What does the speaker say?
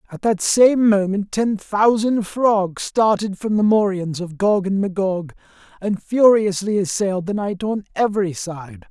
At that same moment 10,000 frogs started from the morions of Gog and Magog, and furiously assailed the knight on every side.